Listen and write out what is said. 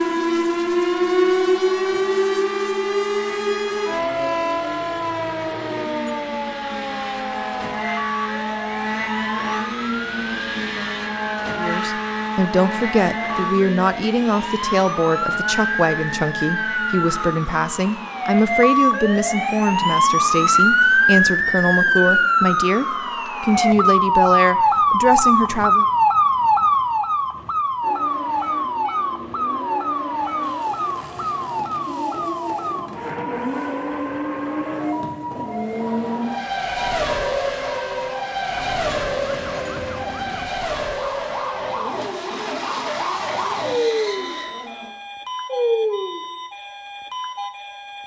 Now don't forget that we are not eating off the tailboard of the chuck wagon, Chunky, he whispered in passing. I'm afraid you have been misinformed, Master Stacy, answered Colonel McClure. My dear, continued Lady Belair, addressing her traveler.